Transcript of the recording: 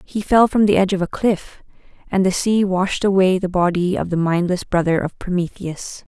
He fell from the edge of a cliff, and the sea washed away the body of the mindless brother of Prometheus.